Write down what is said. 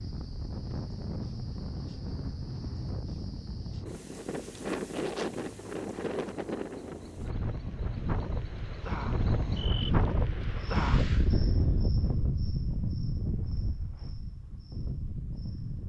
(no speech)